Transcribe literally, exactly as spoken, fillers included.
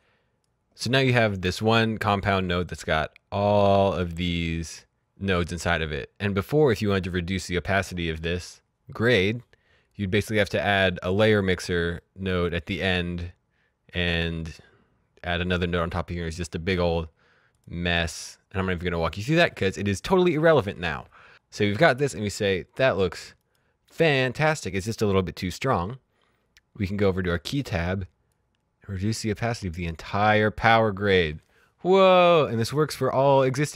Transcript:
So now you have this one compound node that's got all of these nodes inside of it. And before, if you wanted to reduce the opacity of this grade, you'd basically have to add a layer mixer node at the end and add another node on top of here. It's just a big old mess. And I'm not even going to walk you through that because it is totally irrelevant now. So we've got this and we say, that looks fantastic. It's just a little bit too strong. We can go over to our key tab and reduce the opacity of the entire power grade. Whoa! And this works for all existing